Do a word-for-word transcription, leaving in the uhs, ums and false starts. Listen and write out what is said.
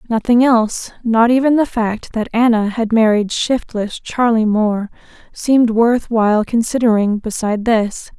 Nothing else, not even the fact that Anna had married shiftless Charlie Moore, seemed worthwhile considering beside this.